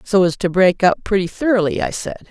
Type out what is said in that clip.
so as to break up pretty thoroughly, I said.